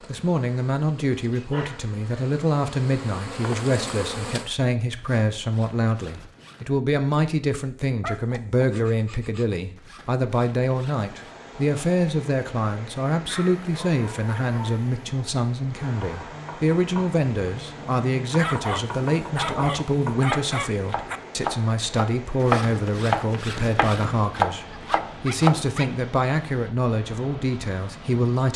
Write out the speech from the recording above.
This morning the man on duty reported to me that a little after midnight he was restless and kept saying his prayers somewhat loudly. It will be a mighty different thing to commit burglary in Piccadilly, either by day or night. The affairs of their clients are absolutely safe in the hands of Mitchell, Sons and Candy. The original vendors are the executors of the late Mr. Archibald Winter Suffield. Sits in my study poring over the record prepared by the Harkers. He seems to think that by accurate knowledge of all details he will light